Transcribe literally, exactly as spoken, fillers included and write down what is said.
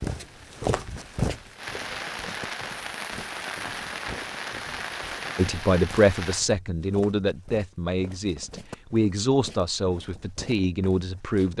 By the breath of the second in order that death may exist, we exhaust ourselves with fatigue in order to prove that